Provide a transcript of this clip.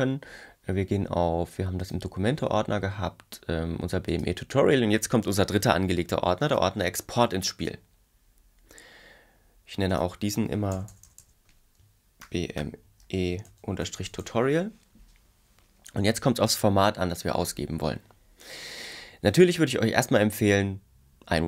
können. Wir haben das im Dokumente-Ordner gehabt, unser BME-Tutorial, und jetzt kommt unser dritter angelegter Ordner, der Ordner Export ins Spiel. Ich nenne auch diesen immer BME-Tutorial. Und jetzt kommt es aufs Format an, das wir ausgeben wollen. Natürlich würde ich euch erstmal empfehlen, ein